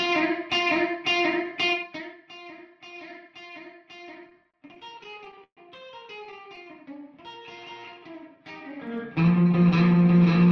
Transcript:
(no speech)